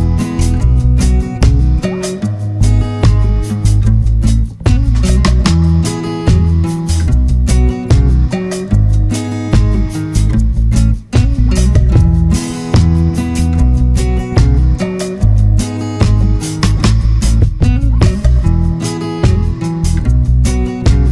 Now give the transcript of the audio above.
(no speech)